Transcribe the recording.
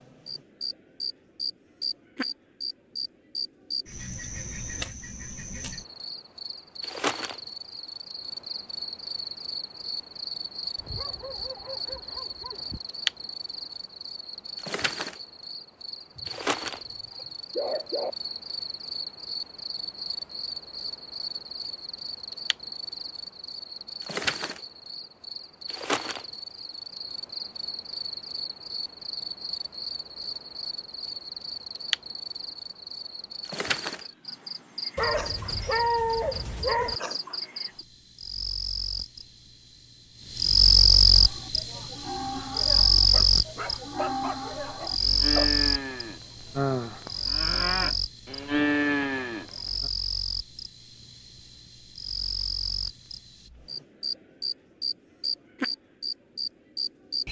(no speech)